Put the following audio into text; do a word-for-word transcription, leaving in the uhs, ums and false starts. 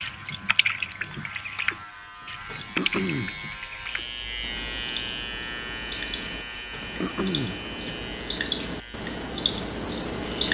(no speech)